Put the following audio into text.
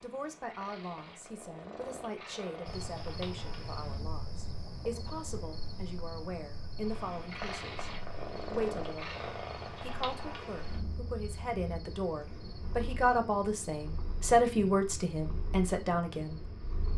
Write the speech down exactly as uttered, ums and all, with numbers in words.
Divorce by our laws, he said, with a slight shade of disapprobation of our laws, is possible, as you are aware, in the following cases. Wait a little. He called to a clerk, who put his head in at the door, but he got up all the same, said a few words to him, and sat down again.